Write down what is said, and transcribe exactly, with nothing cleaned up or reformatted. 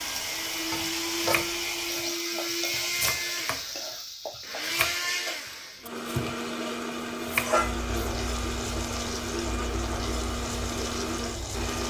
(no speech)